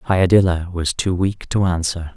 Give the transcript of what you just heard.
Hyadilla was too weak to answer.